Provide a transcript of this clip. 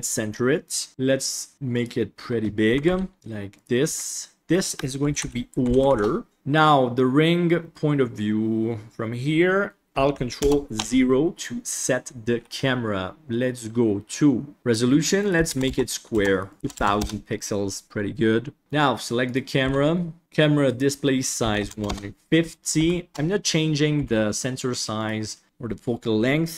center it. Let's make it pretty big, like this. This is going to be water. Now, the ring point of view from here, I'll control 0 to set the camera. Let's go to resolution. Let's make it square. 2000 pixels, pretty good. Now, select the camera. Camera display size 150. I'm not changing the sensor size or the focal length.